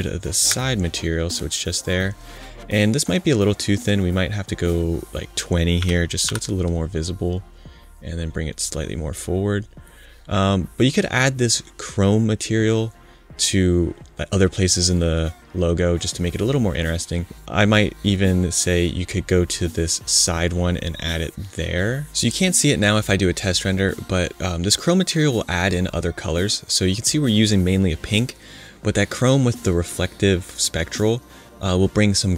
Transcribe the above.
of the side material so it's just there. And this might be a little too thin. We might have to go like 20 here just so it's a little more visible, and then bring it slightly more forward. But you could add this chrome material to other places in the logo just to make it a little more interesting. I might even say you could go to this side one and add it there. So you can't see it now if I do a test render, but this chrome material will add in other colors. So you can see we're using mainly a pink, but that chrome with the reflective spectral will bring some